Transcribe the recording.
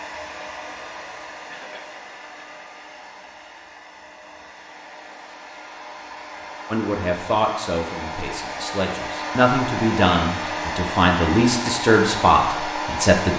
One would have thought so from the pace of the sledges. Nothing to be done but to find the least disturbed spot and set the